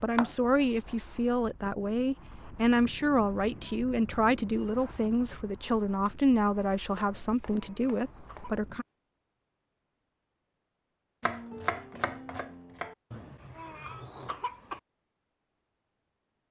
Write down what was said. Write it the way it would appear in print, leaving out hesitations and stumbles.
but I'm sorry if you feel it that way, and I'm sure I'll write to you and try to do little things for the children often now that I shall have something to do with. Buttercup.